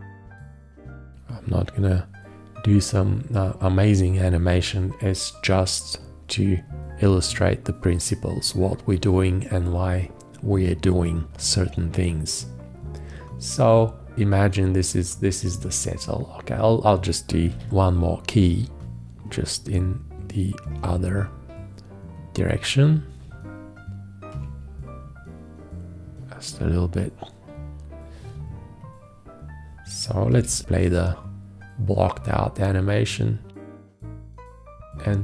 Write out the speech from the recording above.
I'm not gonna do some amazing animation. It's just to illustrate the principles, what we're doing and why we are doing certain things. So imagine this is the settle. Okay, I'll just do one more key just in the other direction, just a little bit. So let's play the blocked out animation and